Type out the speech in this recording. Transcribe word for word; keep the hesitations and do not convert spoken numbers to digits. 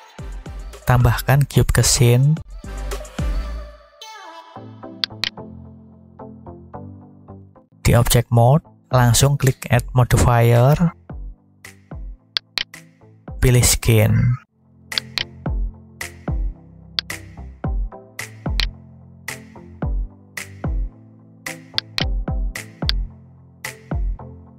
Tambahkan cube ke scene. Di object mode, langsung klik add modifier. Pilih skin.